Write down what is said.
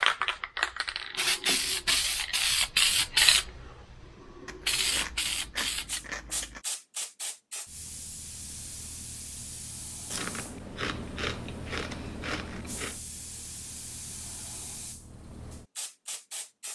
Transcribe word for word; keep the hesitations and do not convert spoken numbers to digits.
(no speech)